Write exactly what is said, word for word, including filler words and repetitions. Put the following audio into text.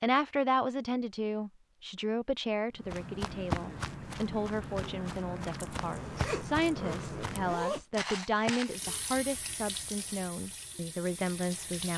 And after that was attended to, she drew up a chair to the rickety table and told her fortune with an old deck of cards. Scientists tell us that the diamond is the hardest substance known. The resemblance was now